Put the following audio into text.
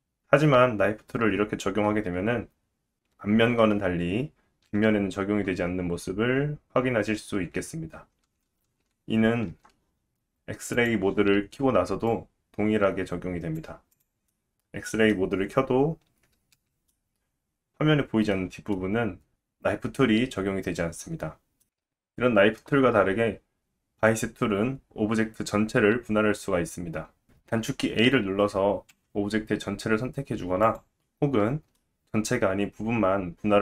하지만 나이프2를 이렇게 적용하게 되면은 앞면과는 달리 뒷면에는 적용이 되지 않는 모습을 확인하실 수 있겠습니다. 이는 엑스레이 모드를 켜고 나서도 동일하게 적용이 됩니다. 엑스레이 모드를 켜도 화면에 보이지 않는 뒷부분은 나이프 툴이 적용이 되지 않습니다. 이런 나이프 툴과 다르게 바이스 툴은 오브젝트 전체를 분할할 수가 있습니다. 단축키 A를 눌러서 오브젝트의 전체를 선택해 주거나 혹은 전체가 아닌 부분만 분할을